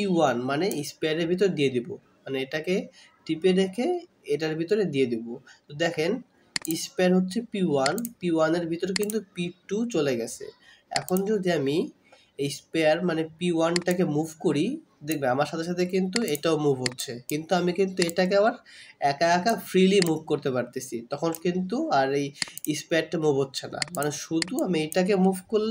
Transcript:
T1 মানে স্পেয়ারের ভিতর দিয়ে দিব, মানে এটাকে টিপে রেখে এটার ভিতরে দিয়ে দিব। তো দেখেন স্পেয়ার হচ্ছে P1 এর ভিতরে কিন্তু P2 চলে গেছে। এখন যদি আমি এই স্পেয়ার মানে P1টাকে মুভ করি, দেখবে আমার সাথে সাথে কিন্তু এটাও মুভ হচ্ছে, কিন্তু আমি কিন্তু এটাকে আবার একা একা ফ্রিলি মুভ করতে পারতেছি, তখন কিন্তু আর এই স্পেয়ারটা মুভ হচ্ছে না, মানে শুধু আমি এটাকে মুভ করলে